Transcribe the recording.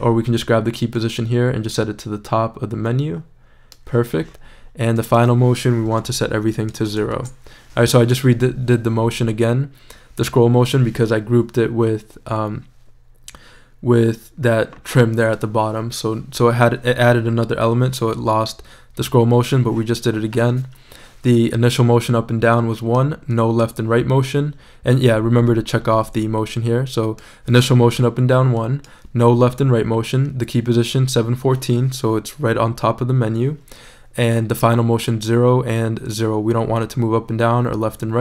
or we can just grab the key position here and just set it to the top of the menu. Perfect. And the final motion, we want to set everything to 0. Alright, so I just redid the motion again, the scroll motion, because I grouped it with that trim there at the bottom. So it added another element, so it lost the scroll motion, but we just did it again. The initial motion up and down was 1, no left and right motion. And yeah, remember to check off the motion here. So initial motion up and down 1, no left and right motion. The key position 714, so it's right on top of the menu. And the final motion 0 and 0. We don't want it to move up and down or left and right.